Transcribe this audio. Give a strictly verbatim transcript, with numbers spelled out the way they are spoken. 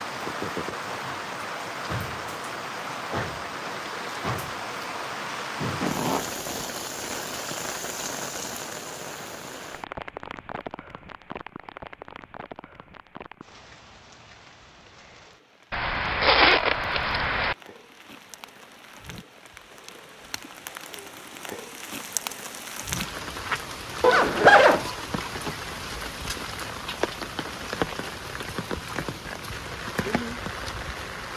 (no speech)